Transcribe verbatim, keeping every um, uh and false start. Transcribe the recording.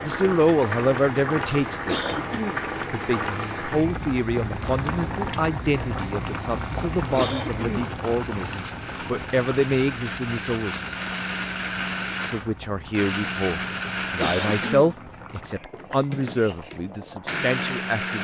Mister Lowell, however, never takes this view. He bases his whole theory on the fundamental identity of the substance of the bodies of living organisms, wherever they may exist in the solar system, to which are here recorded. And I myself accept unreservedly the substantial accuracy